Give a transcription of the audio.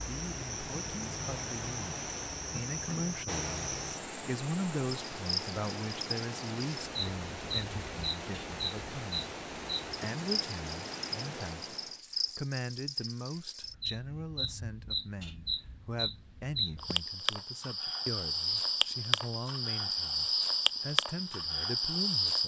The importance of the unit in a commercial way is one of those points about which there is least room to entertain difference of opinion, and which has, in the past, commanded the most general assent of men who have any acquaintance with the subject. The superiority she has long maintained has tempted her to plume herself